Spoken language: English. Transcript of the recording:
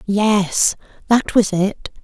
Yes, that was it.